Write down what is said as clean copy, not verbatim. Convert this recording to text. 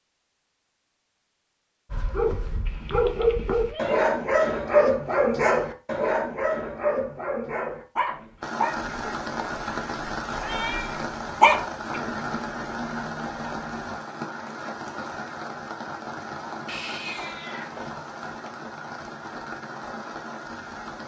(no speech)